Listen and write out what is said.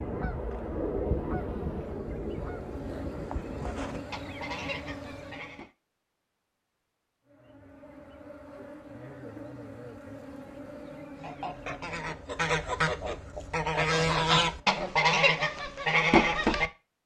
(no speech)